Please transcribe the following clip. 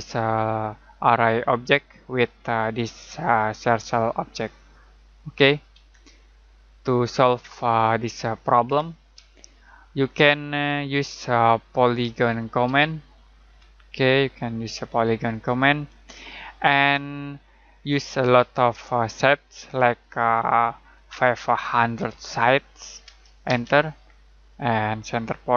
array object with this Sercel object. Okay, to solve this problem, you can use polygon command. Okay, you can use a polygon command and use a lot of sets, like 500 sides. Enter and center point.